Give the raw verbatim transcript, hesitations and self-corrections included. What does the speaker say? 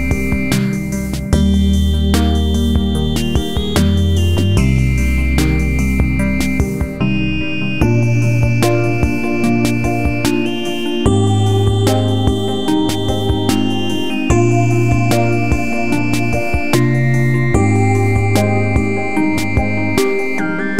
(no speech)